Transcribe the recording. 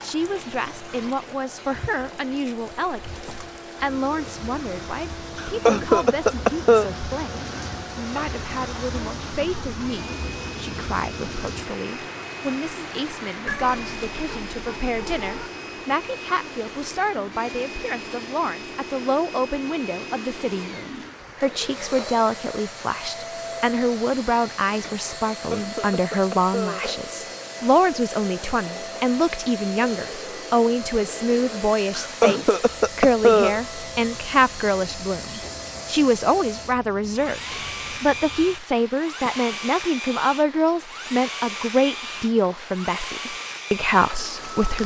She was dressed in what was, for her, unusual elegance, and Lawrence wondered why people called Bessie Duke so plain. "You might have had a little more faith in me," she cried reproachfully. When Mrs. Eastman had gone into the kitchen to prepare dinner, Maggie Hatfield was startled by the appearance of Lawrence at the low open window of the sitting room. Her cheeks were delicately flushed, and her wood-brown eyes were sparkling under her long lashes. Lawrence was only 20, and looked even younger, owing to his smooth, boyish face, curly hair, and half-girlish bloom. She was always rather reserved, but the few favors that meant nothing from other girls meant a great deal from Bessie. Big house with her